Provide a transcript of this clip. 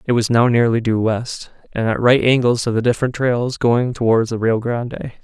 It was now nearly due west, and at right angles to the different trails going towards the Rio Grande.